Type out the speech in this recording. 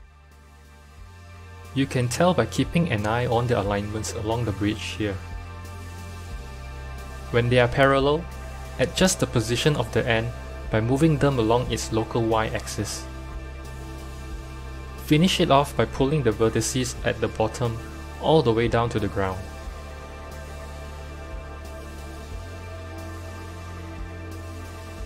You can tell by keeping an eye on the alignments along the bridge here. When they are parallel, adjust the position of the end by moving them along its local y-axis. Finish it off by pulling the vertices at the bottom all the way down to the ground.